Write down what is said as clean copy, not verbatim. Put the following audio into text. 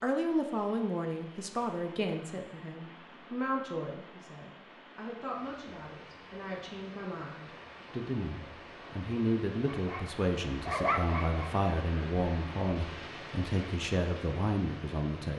Early on the following morning, his father again sent for him. "Mountjoy," he said, "I have thought much about it, and I have changed my mind." To dinner, and he needed little persuasion to sit down by the fire in a warm corner and take his share of the wine that was on the table.